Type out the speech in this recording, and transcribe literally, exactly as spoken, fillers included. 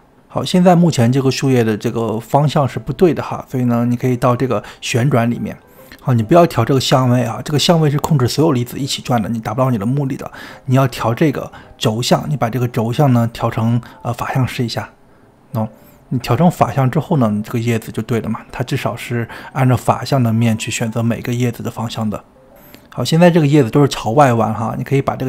好，现在目前这个树叶的这个方向是不对的哈，所以呢，你可以到这个旋转里面。好，你不要调这个相位啊，这个相位是控制所有离子一起转的，你达不到你的目的的。你要调这个轴向，你把这个轴向呢调成呃法相试一下。喏、no, 你调成法相之后呢，你这个叶子就对了嘛，它至少是按照法相的面去选择每个叶子的方向的。好，现在这个叶子都是朝外弯哈，你可以把这个